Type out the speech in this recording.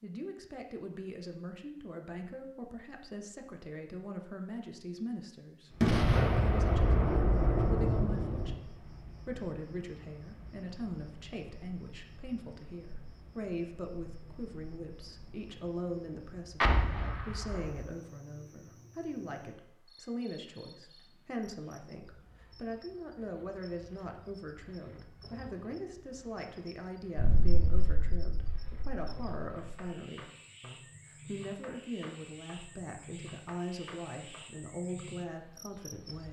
Did you expect it would be as a merchant or a banker, or perhaps as secretary to one of Her Majesty's ministers? I was a gentleman living on my fortune, retorted Richard Hare, in a tone of chafed anguish, painful to hear. Grave, but with quivering lips, each alone in the present, was saying it over and over. How do you like it? Selina's choice. Handsome, I think, but I do not know whether it is not over-trimmed. I have the greatest dislike to the idea of being over-trimmed, quite a horror of finery. He never again would laugh back into the eyes of life in the old, glad, confident way.